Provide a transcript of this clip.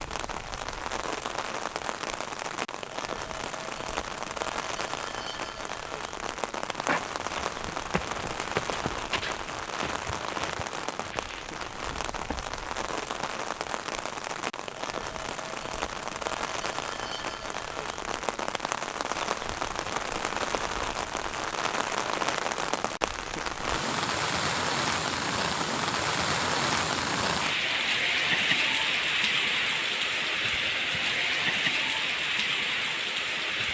(no speech)